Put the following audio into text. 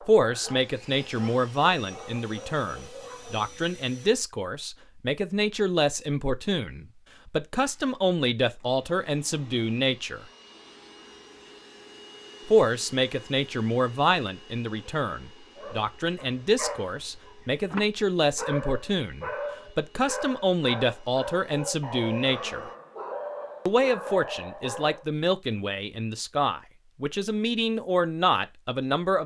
Force maketh nature more violent in the return. Doctrine and discourse maketh nature less importune. But custom only doth alter and subdue nature. Force maketh nature more violent in the return. Doctrine and discourse maketh nature less importune. But custom only doth alter and subdue nature. The way of fortune is like the Milky Way in the sky, which is a meeting or knot of a number of